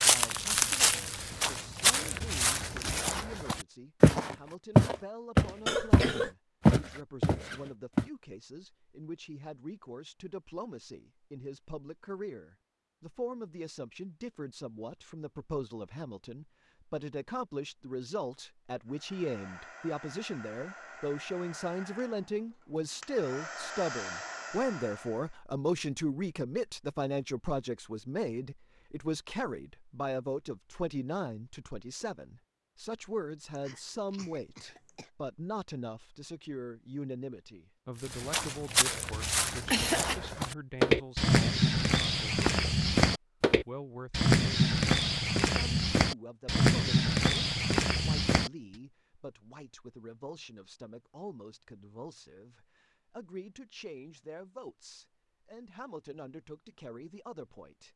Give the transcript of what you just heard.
Hamilton fell upon a plan, which represents one of the few cases in which he had recourse to diplomacy in his public career. The form of the assumption differed somewhat from the proposal of Hamilton, but it accomplished the result at which he aimed. The opposition there, though showing signs of relenting, was still stubborn. When, therefore, a motion to recommit the financial projects was made, it was carried by a vote of 29 to 27. Such words had some weight, but not enough to secure unanimity. Of the delectable discourse which the Duchess and her damsels had, well worth of the White Lee, but white with a revulsion of stomach almost convulsive, agreed to change their votes, and Hamilton undertook to carry the other point.